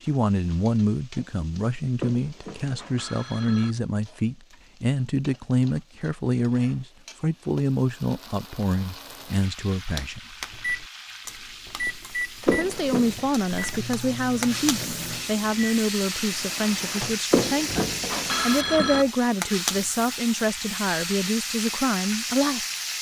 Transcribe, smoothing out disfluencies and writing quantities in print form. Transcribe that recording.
She wanted in one mood to come rushing to me, to cast herself on her knees at my feet, and to declaim a carefully arranged, frightfully emotional outpouring as to her passion. Suppose they only fawn on us because we house and feed them. They have no nobler proofs of friendship with which to thank us, and if their very gratitude for this self-interested hire be adduced as a crime, alas!